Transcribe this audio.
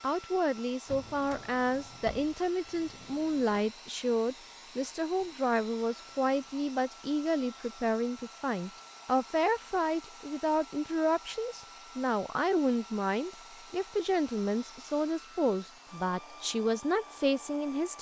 Outwardly, so far as the intermittent moonlight showed, Mr. Hoopdriver was quietly but eagerly preparing to fight. "A fair fight without interruptions? Now I wouldn't mind, if the gentleman's so disposed." But she was not facing in his